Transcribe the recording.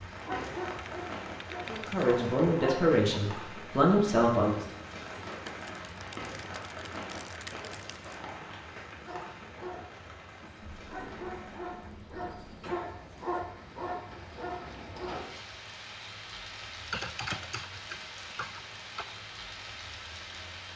Courage born of desperation, flung himself on his